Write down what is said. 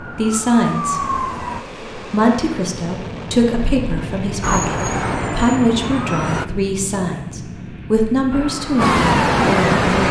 these signs. Monte Cristo took a paper from his pocket, upon which were drawn 3 signs, with numbers to indicate